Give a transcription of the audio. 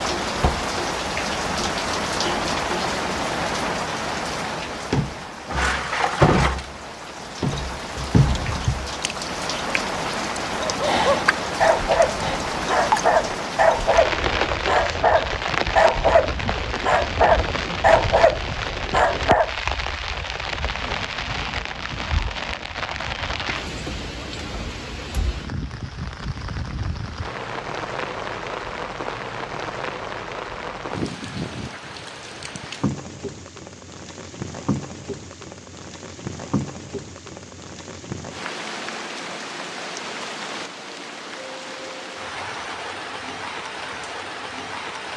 (no speech)